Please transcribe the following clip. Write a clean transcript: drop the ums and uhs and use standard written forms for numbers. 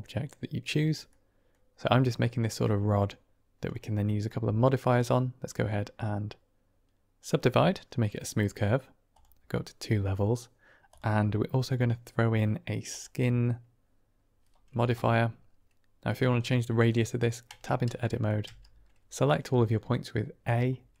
object that you choose. So I'm just making this sort of rod that we can then use a couple of modifiers on. Let's go ahead and subdivide to make it a smooth curve. Go up to 2 levels. And we're also going to throw in a skin modifier. Now if you want to change the radius of this, tab into edit mode, select all of your points with A,